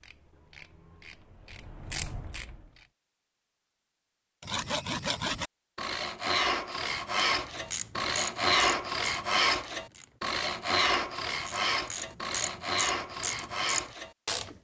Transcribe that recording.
(no speech)